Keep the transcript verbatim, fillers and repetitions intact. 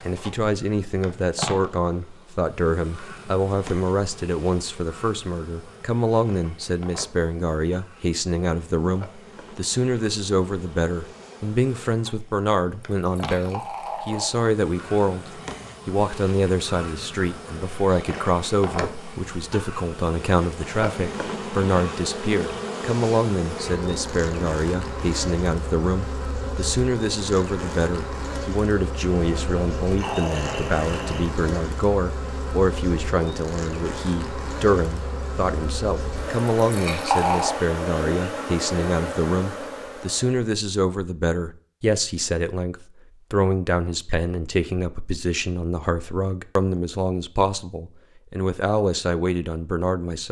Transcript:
And if he tries anything of that sort on, thought Durham, I will have him arrested at once for the first murder. Come along then, said Miss Berengaria, hastening out of the room. The sooner this is over, the better. And being friends with Bernard, went on Beryl, he is sorry that we quarreled. He walked on the other side of the street, and before I could cross over, which was difficult on account of the traffic, Bernard disappeared. Come along then, said Miss Berengaria, hastening out of the room. The sooner this is over, the better. He wondered if Julius really believed the man at the Bower to be Bernard Gore, or if he was trying to learn what he, Durham, thought himself. Come along then, said Miss Berengaria, hastening out of the room. The sooner this is over, the better. Yes, he said at length, throwing down his pen and taking up a position on the hearth rug from them as long as possible, and with Alice I waited on Bernard myself.